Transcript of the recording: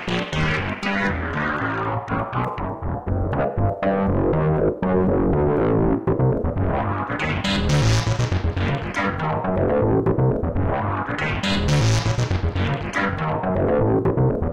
(no speech)